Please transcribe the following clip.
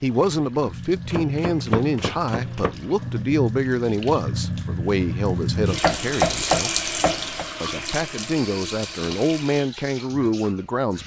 He wasn't above 15 hands and an inch high, but looked a deal bigger than he was for the way he held his head up and carried himself. Like a pack of dingoes after an old man kangaroo when the ground's